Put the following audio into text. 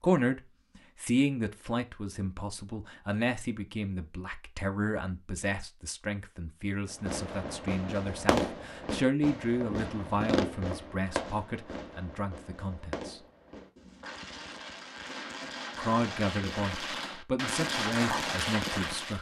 Cornered, seeing that flight was impossible unless he became the Black Terror and possessed the strength and fearlessness of that strange other self, Shirley drew a little vial from his breast pocket and drank the contents. A crowd gathered about, but in such a way as not to obstruct.